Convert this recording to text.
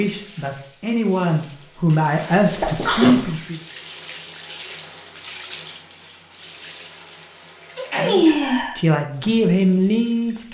wish that anyone whom I ask to come into till I give him leave